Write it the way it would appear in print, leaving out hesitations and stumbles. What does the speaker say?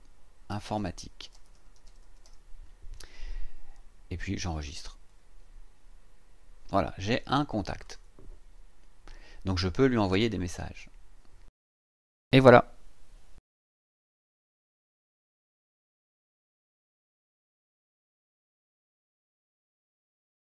informatique. Et puis j'enregistre. Voilà, j'ai un contact. Donc je peux lui envoyer des messages. Et voilà.